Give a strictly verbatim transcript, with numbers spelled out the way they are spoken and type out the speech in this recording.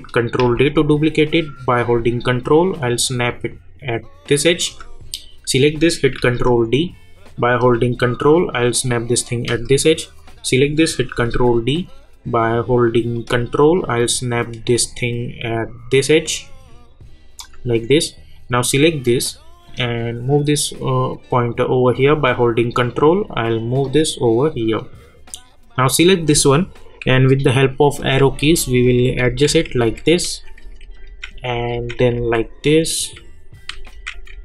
Control D to duplicate it. By holding Control, I'll snap it at this edge. Select this, hit Control D. By holding Control, I'll snap this thing at this edge. Select this, hit Control D. By holding Control, I'll snap this thing at this edge like this. Now select this and move this uh, pointer over here. By holding Control, I'll move this over here. Now select this one, and with the help of arrow keys we will adjust it like this, and then like this,